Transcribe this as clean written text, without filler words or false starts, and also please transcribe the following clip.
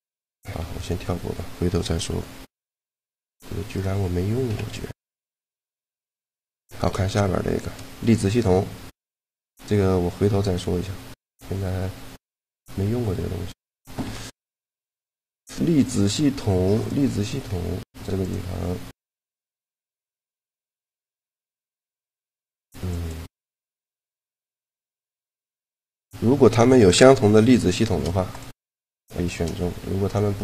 啊，我先跳过吧，回头再说。这个居然我没用过，居然。好，看下边这个粒子系统，这个我回头再说一下，现在没用过这个东西。粒子系统这个地方，如果它们有相同的粒子系统的话，可以选中；如果它们不